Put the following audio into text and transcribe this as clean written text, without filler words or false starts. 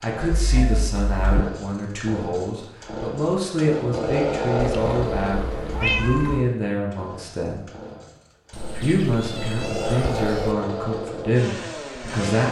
I could see the sun out at 1 or 2 holes, but mostly it was big trees all about and gloomy in there amongst them. You must count the things you're going to cook for dinner, because that